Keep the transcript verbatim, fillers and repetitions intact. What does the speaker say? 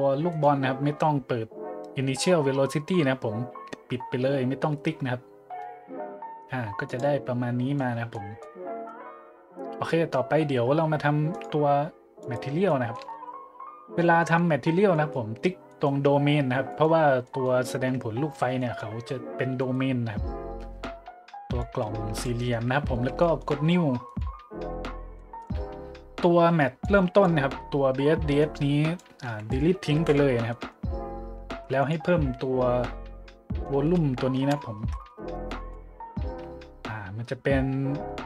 ตัวลูกบอลนะครับไม่ต้องเปิด initial velocity นะผมปิดไปเลยไม่ต้องติ๊กนะครับอ่าก็จะได้ประมาณนี้มานะผมโอเคต่อไปเดี๋ยวเรามาทำตัว material นะครับเวลาทำ material นะผมติ๊กตรงโดเมนนะครับเพราะว่าตัวแสดงผลลูกไฟเนี่ยเขาจะเป็นโดเมนนะครับตัวกล่องสี่เหลี่ยมนะครับผมแล้วก็กดนิ้วตัวแมทเริ่มต้นนะครับตัว บี เอส ดี เอฟ นี้อ่า delete ทิ้งไปเลยนะครับแล้วให้เพิ่มตัววอลลุ่มตัวนี้นะผมอ่ามันจะเป็น